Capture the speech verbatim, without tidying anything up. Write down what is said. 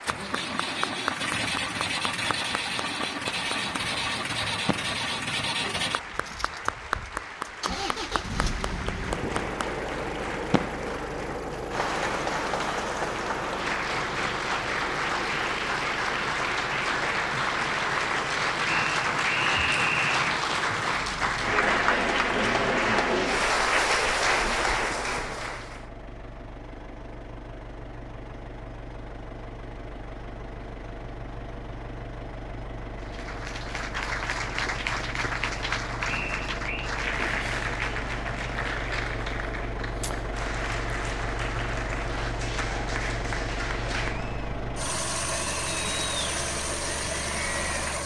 (no speech)